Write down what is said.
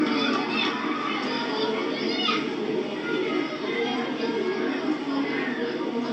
(no speech)